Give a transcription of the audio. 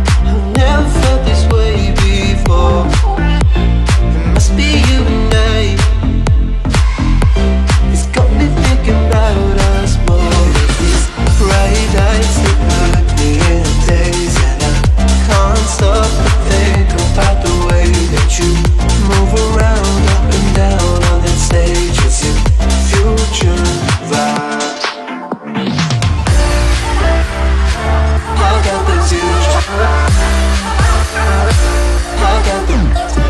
(no speech)